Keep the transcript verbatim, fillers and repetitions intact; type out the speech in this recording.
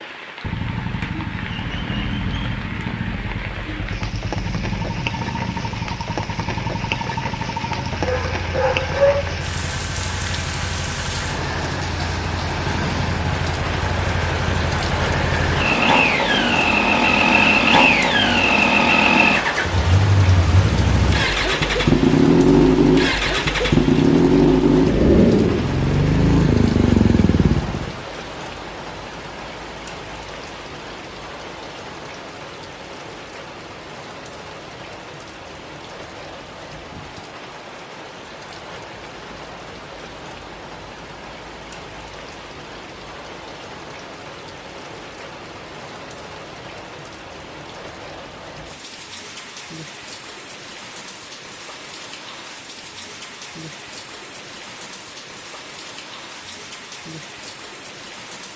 (no speech)